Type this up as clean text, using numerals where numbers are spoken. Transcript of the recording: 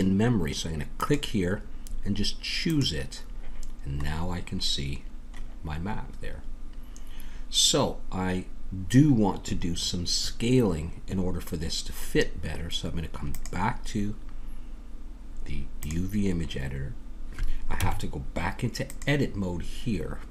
in memory. So I'm going to click here and just choose it. And now I can see my map there. So I do want to do some scaling in order for this to fit better. So I'm going to come back to the UV image editor. I have to go back into edit mode here